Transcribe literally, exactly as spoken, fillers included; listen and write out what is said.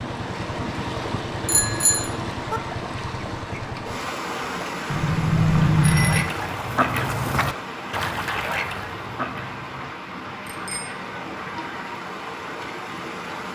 (no speech)